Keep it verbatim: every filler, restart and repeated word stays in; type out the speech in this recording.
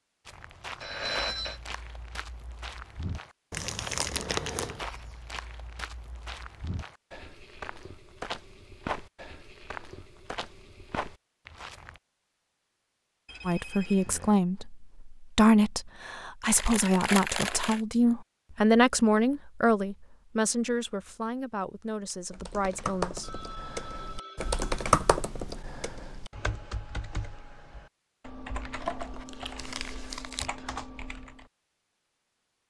For he exclaimed, "Darn it! I suppose I ought not to have told you." And the next morning, early, messengers were flying about with notices of the bride's illness.